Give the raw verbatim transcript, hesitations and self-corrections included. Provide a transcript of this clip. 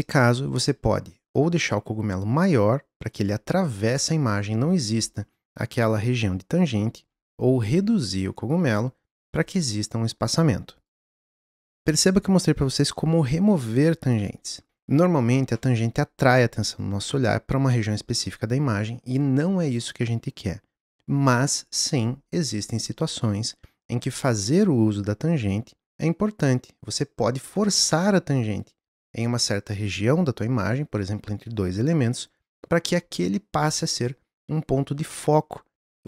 caso, você pode ou deixar o cogumelo maior para que ele atravesse a imagem e não exista aquela região de tangente, ou reduzir o cogumelo para que exista um espaçamento. Perceba que eu mostrei para vocês como remover tangentes. Normalmente a tangente atrai a atenção do nosso olhar para uma região específica da imagem e não é isso que a gente quer. Mas sim, existem situações em que fazer o uso da tangente é importante. Você pode forçar a tangente em uma certa região da tua imagem, por exemplo, entre dois elementos, para que aquele passe a ser um ponto de foco.